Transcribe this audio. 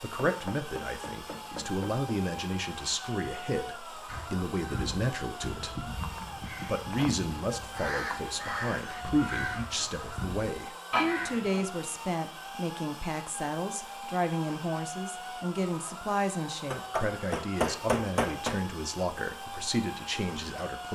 The correct method, I think, is to allow the imagination to scurry ahead in the way that is natural to it. But reason must follow close behind, proving each step of the way. Here 2 days were spent making pack saddles, driving in horses, and getting supplies in shape. Craddock ideas automatically turned to his locker and proceeded to change his outer clothes.